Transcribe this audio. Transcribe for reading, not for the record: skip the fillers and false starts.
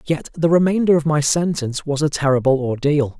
Yet the remainder of my sentence was a terrible ordeal.